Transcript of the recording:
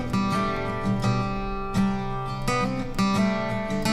(no speech)